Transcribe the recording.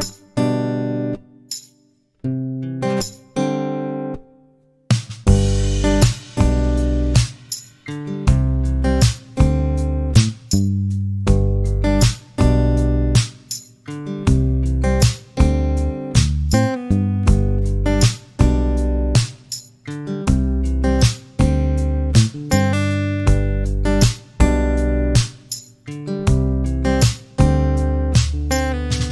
(no speech)